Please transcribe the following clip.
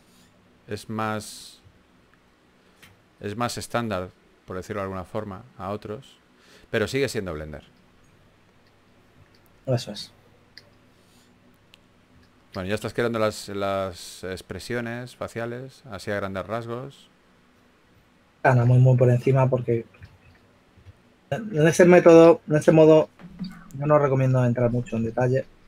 es más estándar, por decirlo de alguna forma, a otros, pero sigue siendo Blender. Eso es. Bueno, ya estás creando las expresiones faciales, así a grandes rasgos. Ana, muy por encima, porque en ese método, en ese modo, yo no recomiendo entrar mucho en detalle.